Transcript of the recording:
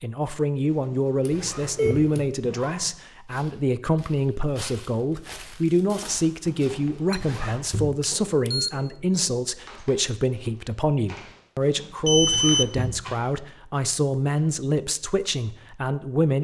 in offering you on your release this illuminated address and the accompanying purse of gold, we do not seek to give you recompense for the sufferings and insults which have been heaped upon you. Courage crawled through the dense crowd. I saw men's lips twitching and women